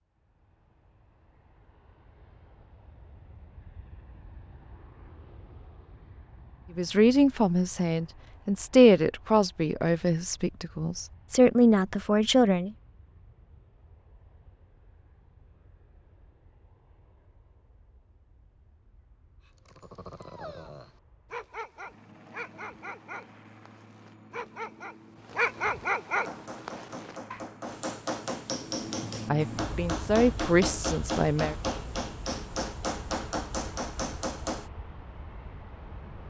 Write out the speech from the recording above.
He was reading from his hand and stared at Crosby over his spectacles. Certainly not the 4 children. I've been so pressed since my marriage.